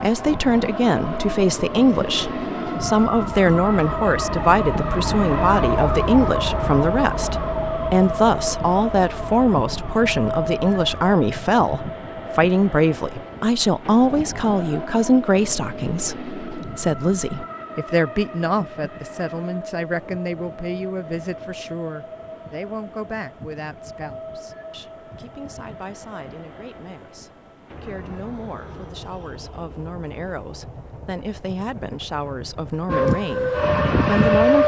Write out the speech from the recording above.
As they turned again to face the English, some of their Norman horse divided the pursuing body of the English from the rest, and thus all that foremost portion of the English army fell, fighting bravely. "I shall always call you Cousin Greystockings," said Lizzie. "If they're beaten off at the settlements, I reckon they will pay you a visit for sure. They won't go back without scalps." Keeping side by side in a great mass, cared no more for the showers of Norman arrows than if they had been showers of Norman rain. When the Norman